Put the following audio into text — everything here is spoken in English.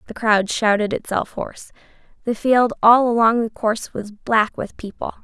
The crowd shouted itself hoarse. The field all along the course was black with people.